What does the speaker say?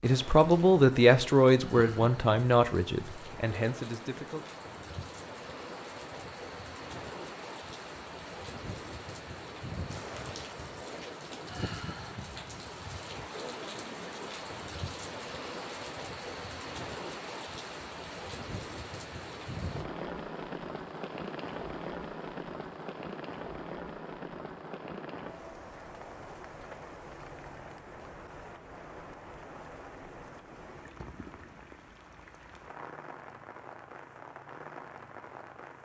It is probable that the asteroids were at one time not rigid, and hence it is difficult.